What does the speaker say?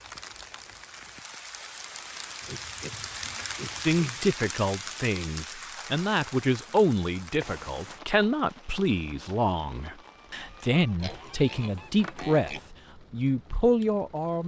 Doing difficult things, and that which is only difficult cannot please long. Then, taking a deep breath, you pull your arm